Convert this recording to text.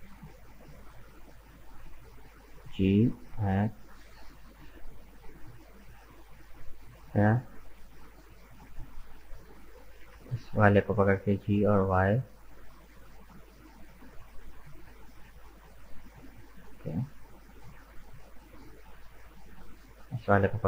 G X है, इस वाले को पकड़ के G और Y, इस वाले को